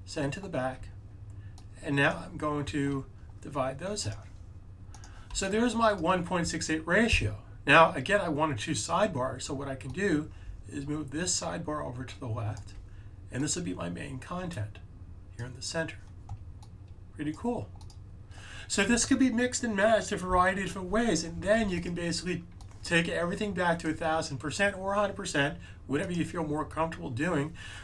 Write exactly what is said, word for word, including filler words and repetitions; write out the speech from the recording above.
send to the back, and now I'm going to divide those out. So there's my one point six eight ratio. Now again, I want to choose sidebars, so what I can do is move this sidebar over to the left, and this will be my main content here in the center. Pretty cool. So this could be mixed and matched a variety of different ways, and then you can basically take everything back to one thousand percent or one hundred percent, whatever you feel more comfortable doing.